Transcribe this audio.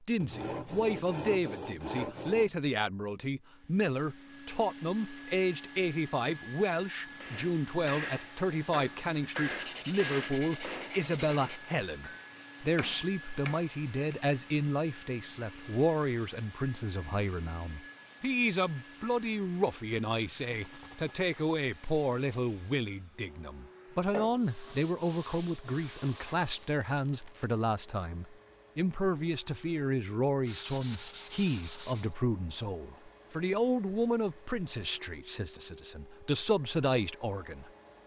Dimsey, wife of David Dimsey, late of the Admiralty, Miller, Tottenham, aged 85, Welsh, June 12 at 35 Canning Street, Liverpool, Isabella Helen. There sleep the mighty dead as in life they slept, warriors and princes of high renown. He's a bloody ruffian, I say, to take away poor little Willie Dignam. But anon they were overcome with grief and clasped their hands for the last time. Impervious to fear is Rory's son, he of the prudent soul. For the old woman of Princess Street, says the citizen, the subsidised organ.